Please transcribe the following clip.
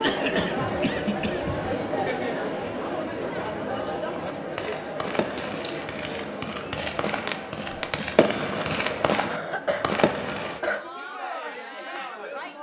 (no speech)